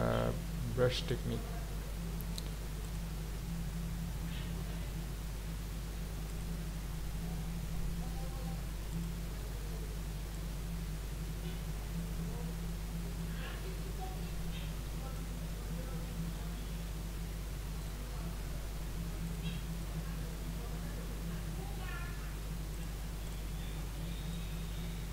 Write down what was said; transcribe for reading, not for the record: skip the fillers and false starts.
brush technique.